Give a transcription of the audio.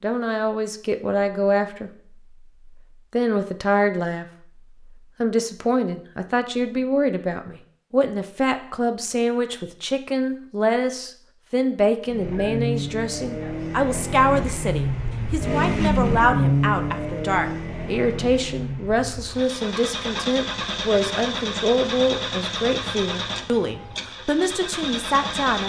Don't I always get what I go after?" Then with a tired laugh, "I'm disappointed. I thought you'd be worried about me. Wouldn't a fat club sandwich with chicken, lettuce, thin bacon, and mayonnaise dressing?" "I will scour the city. His wife never allowed him out after dark." Irritation, restlessness, and discontent were as uncontrollable as great fear. Julie. But Mr. Cheney sat down